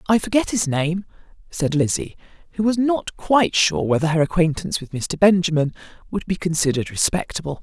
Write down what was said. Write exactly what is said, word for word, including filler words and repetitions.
"I forget his name," said Lizzie, who was not quite sure whether her acquaintance with Mister Benjamin would be considered respectable.